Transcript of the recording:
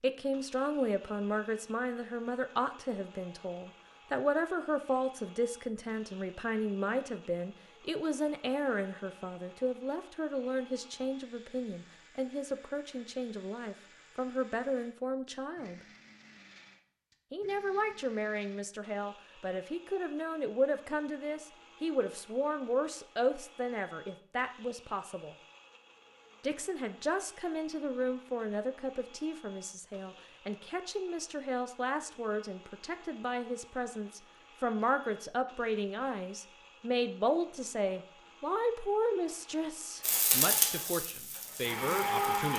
It came strongly upon Margaret's mind that her mother ought to have been told that whatever her faults of discontent and repining might have been, it was an error in her father to have left her to learn his change of opinion and his approaching change of life from her better-informed child. "He never liked your marrying, Mr. Hale, but if he could have known it would have come to this, he would have sworn worse oaths than ever, if that was possible." Dixon had just come into the room for another cup of tea for Mrs. Hale, and catching Mr. Hale's last words and protected by his presence from Margaret's upbraiding eyes, made bold to say, "My poor mistress." Much to fortune, favor, opportunity,